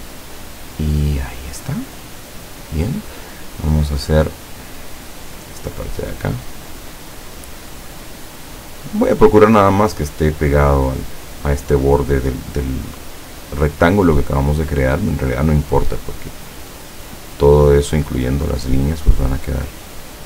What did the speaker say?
Y ahí está. Bien. Vamos a hacer esta parte de acá. Voy a procurar nada más que esté pegado a este borde del rectángulo que acabamos de crear. En realidad no importa, porque todo eso, incluyendo las líneas, pues van a quedar